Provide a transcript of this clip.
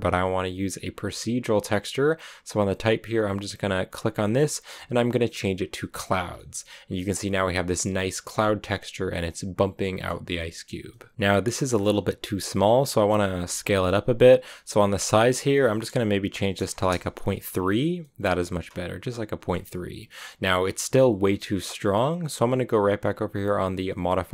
but I want to use a procedural texture. So on the type here, I'm just going to click on this and I'm going to change it to clouds. And you can see now we have this nice cloud texture and it's bumping out the ice cube. Now this is a little bit too small, so I want to scale it up a bit. So on the size here, I'm just going to maybe change this to like a 0.3. That is much better, just like a 0.3. Now it's still way too strong, so I'm going to go right back over here on the modifier